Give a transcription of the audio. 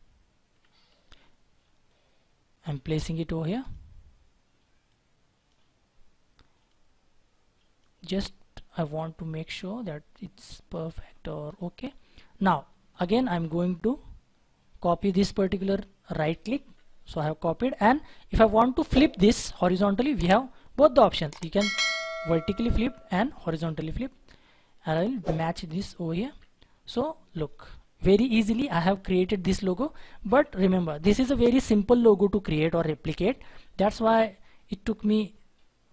I'm placing it over here. Just I want to make sure that it's perfect or okay. Now again I'm going to copy this particular, right click, so I have copied, and if I want to flip this horizontally, we have both the options. You can vertically flip and horizontally flip, and I will match this over here. So look, very easily I have created this logo, but remember this is a very simple logo to create or replicate. That's why it took me